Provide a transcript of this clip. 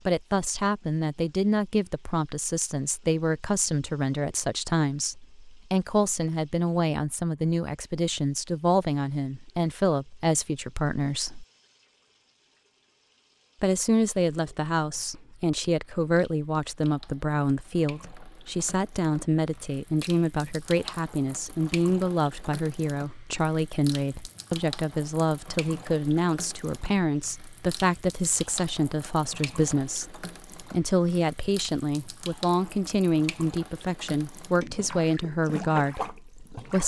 but it thus happened that they did not give the prompt assistance they were accustomed to render at such times. And Coulson had been away on some of the new expeditions devolving on him and Philip as future partners. But as soon as they had left the house, and she had covertly watched them up the brow in the field, she sat down to meditate and dream about her great happiness in being beloved by her hero, Charlie Kinraid, object of his love till he could announce to her parents the fact of his succession to Foster's business, until he had patiently, with long continuing and deep affection, worked his way into her regard, with